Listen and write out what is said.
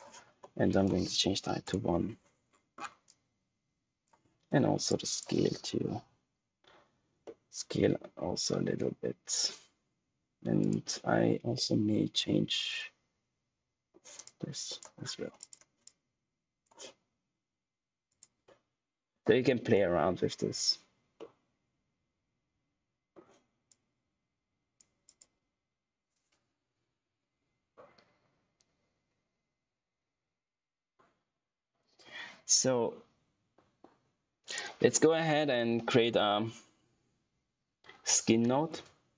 and I'm going to change the height to 1, and also the scale to scale also a little bit. And I also may change this as well. So you can play around with this. So let's go ahead and create a skin node.